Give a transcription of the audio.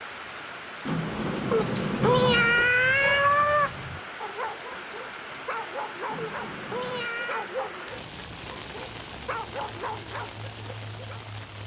Meow.